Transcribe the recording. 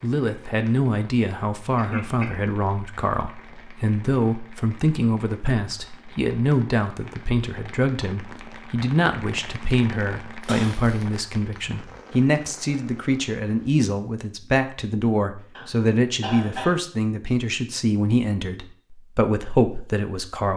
Lilith had no idea how far her father had wronged Carl, and though, from thinking over the past, he had no doubt that the painter had drugged him, he did not wish to pain her by imparting this conviction. He next seated the creature at an easel with its back to the door, so that it should be the first thing the painter should see when he entered, but with hope that it was Carl.